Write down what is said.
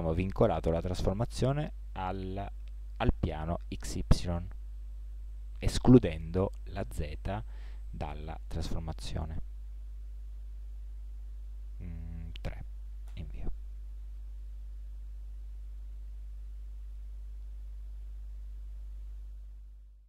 abbiamo vincolato la trasformazione al piano xy, escludendo la z dalla trasformazione. 3, invio.